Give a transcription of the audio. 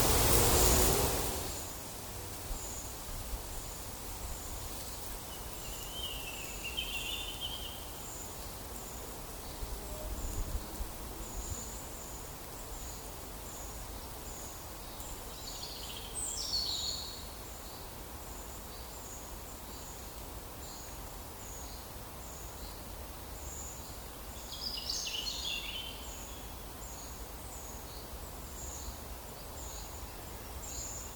(no speech)